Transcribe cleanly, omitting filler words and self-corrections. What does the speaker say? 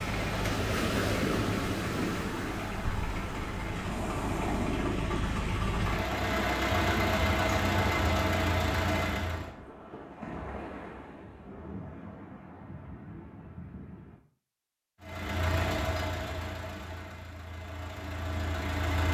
(no speech)